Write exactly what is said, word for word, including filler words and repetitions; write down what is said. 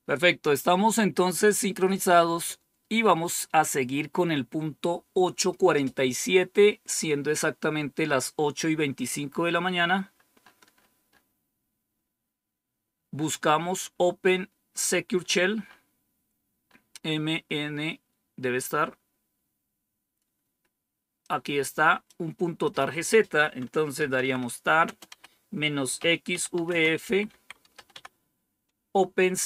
Perfecto, estamos entonces sincronizados y vamos a seguir con el punto ocho cuarenta y siete, siendo exactamente las ocho y veinticinco de la mañana. Buscamos Open Secure Shell, M N debe estar. Aquí está un punto tar gz, entonces daríamos tar menos xvf Open